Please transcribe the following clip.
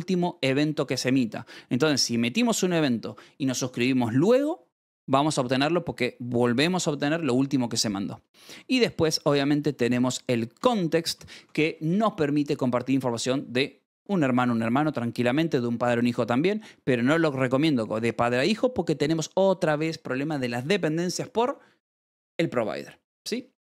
último evento que se emita. Entonces, si metimos un evento y nos suscribimos luego, vamos a obtenerlo porque volvemos a obtener lo último que se mandó. Y después, obviamente, tenemos el context que nos permite compartir información de un hermano tranquilamente, de un padre a un hijo también, pero no lo recomiendo de padre a hijo porque tenemos otra vez problema de las dependencias por el provider, ¿sí?